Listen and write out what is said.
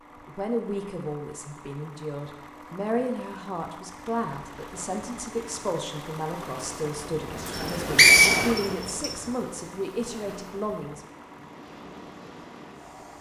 When a week of all this had been endured, Mary in her heart was glad that the sentence of expulsion from Manor Cross still stood against her husband, feeling that 6 months of reiterated longings